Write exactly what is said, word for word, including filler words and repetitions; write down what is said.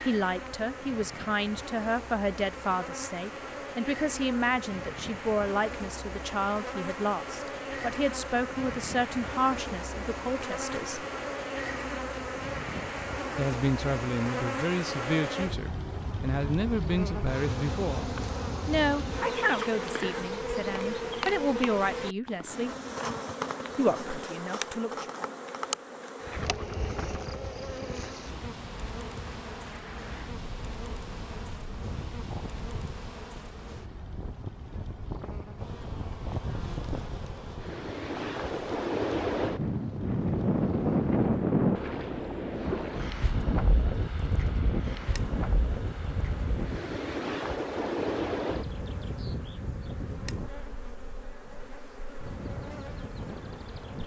He liked her, he was kind to her for her dead father's sake, and because he imagined that she bore a likeness to the child he had lost, but he had spoken with a certain harshness of the Colchesters. He has been travelling with a very severe tutor, and had never been to Paris before. "No, I cannot go this evening," said Annie, "but it will be all right for you, Leslie." "You are pretty enough to look